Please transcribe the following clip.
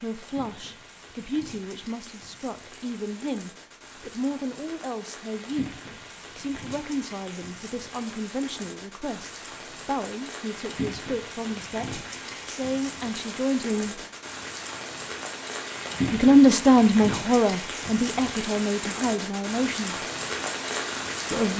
For a flush, the beauty which must have struck even him, but more than all else her youth, seemed to reconcile him to this unconventional request. Bowing, he took his foot from the step, saying as she joined him, "You can understand my horror and the effort I made to hide my emotion.